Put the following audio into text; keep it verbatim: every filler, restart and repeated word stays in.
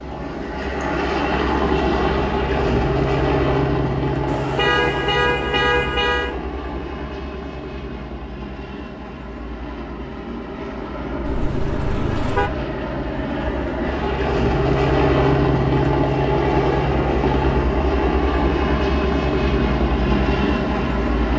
(no speech)